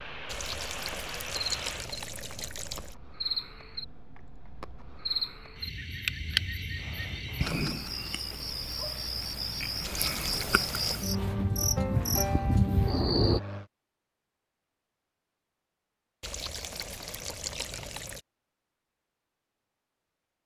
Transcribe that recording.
(no speech)